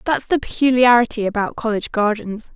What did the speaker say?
That's the peculiarity about college gardens.